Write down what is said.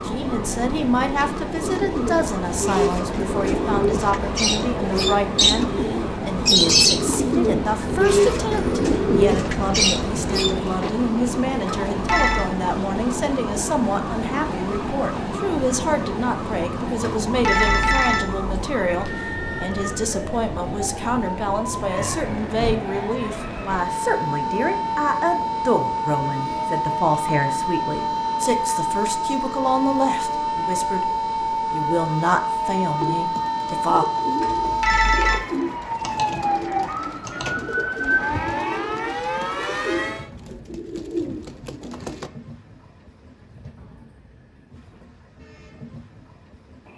Jean said he might have to visit a dozen asylums before he found his opportunity and the right man, and he had succeeded at the first attempt. He had a club in the East End of London, and his manager had telephoned that morning, sending a somewhat unhappy report. True, his heart did not break, because it was made of infrangible material, and his disappointment was counterbalanced by a certain vague relief. Why, certainly, dearie. I adore Roland, said the false hair sweetly. 6, the first cubicle on the left, he whispered. You will not fail me. If